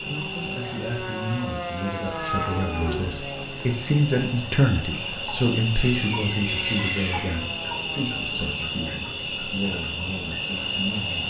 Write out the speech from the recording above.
At the afternoon lit up Chevrolet Motors. It seemed an eternity, so impatient was he to see the day again. Things were so few. Lord knows, afternoons